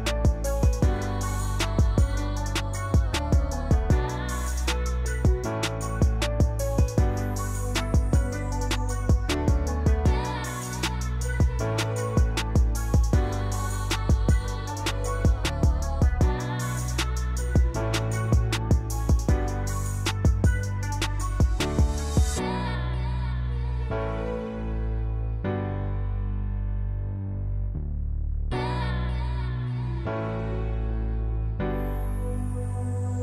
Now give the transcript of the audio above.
(no speech)